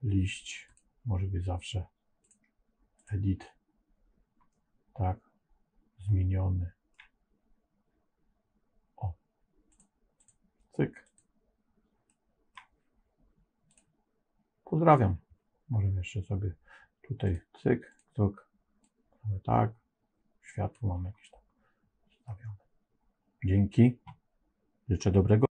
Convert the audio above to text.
liść. Może być zawsze edit. Tak. Zmieniony. O. Cyk. Pozdrawiam. Możemy jeszcze sobie tutaj cyk, cyk. Tak. Światło mamy jakieś tam ustawione. Dzięki. Życzę dobrego.